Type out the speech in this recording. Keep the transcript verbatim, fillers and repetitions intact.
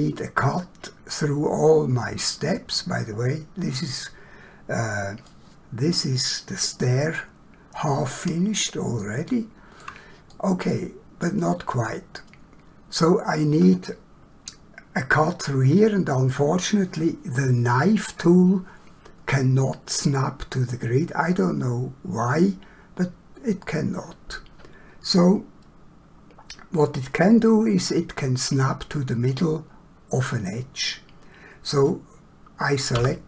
A cut through all my steps. By the way, this is uh, this is the stair half finished already. Okay, but not quite. So I need a cut through here, and unfortunately the knife tool cannot snap to the grid. I don't know why, but it cannot. So what it can do is it can snap to the middle of an edge. So I select